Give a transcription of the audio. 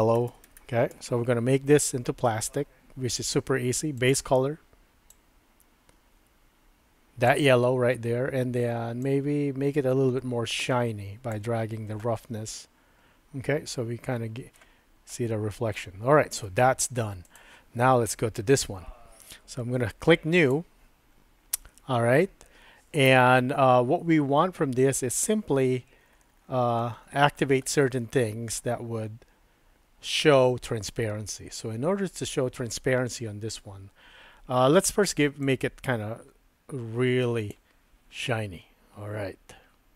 Yellow. Okay, so we're going to make this into plastic, which is super easy. Base color. That yellow right there, and then maybe make it a little bit more shiny by dragging the roughness. Okay, so we kind of see the reflection. All right, so that's done. Now let's go to this one. So I'm going to click new. All right, and what we want from this is simply activate certain things that would show transparency. So in order to show transparency on this one, let's first make it kind of really shiny. All right,